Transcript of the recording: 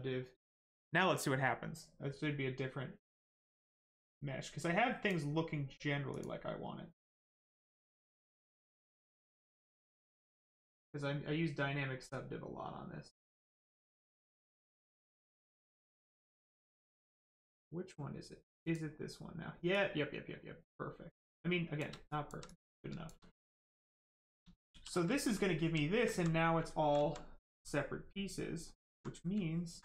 div. Now let's see what happens. That should be a different mesh, because I have things looking generally like I want it. Because I use dynamic subdiv a lot on this. Which one is it? Is it this one now? Yeah, yep. Perfect. I mean, again, not perfect. Good enough. So this is going to give me this, and now it's all separate pieces, which means